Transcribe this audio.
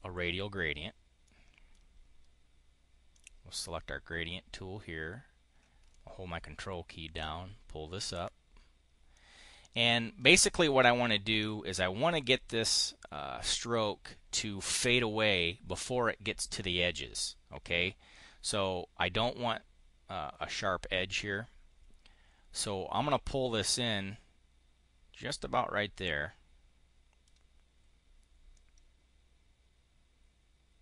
a radial gradient. We'll select our gradient tool here. I'll hold my control key down, pull this up. And basically what I want to do is I want to get this stroke to fade away before it gets to the edges. Okay, so I don't want a sharp edge here. So I'm going to pull this in just about right there.